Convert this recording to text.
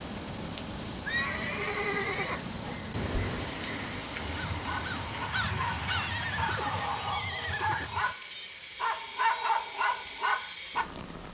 (no speech)